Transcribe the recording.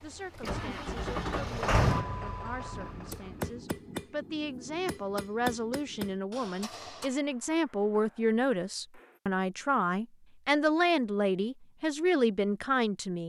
The circumstances are totally different from our circumstances, but the example of resolution in a woman is an example worth your notice. When I try, and the landlady has really been kind to me.